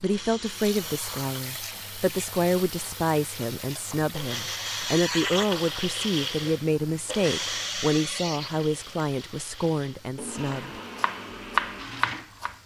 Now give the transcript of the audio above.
But he felt afraid of the squire, that the squire would despise him and snub him, and that the earl would perceive that he had made a mistake when he saw how his client was scorned and snubbed.